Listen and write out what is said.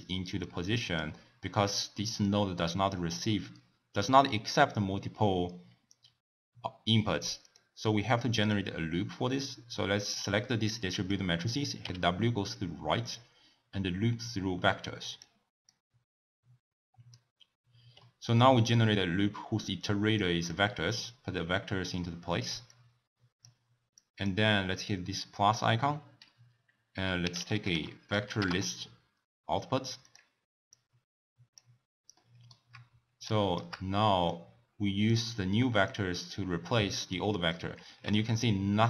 into the position, because this node does not accept multiple inputs. So we have to generate a loop for this. So let's select these distributed matrices, hit W goes to the right, and loop through vectors. So now we generate a loop whose iterator is vectors, put the vectors into the place. And then let's hit this plus icon, and let's take a vector list output. So now we use the new vectors to replace the old vector, and you can see nothing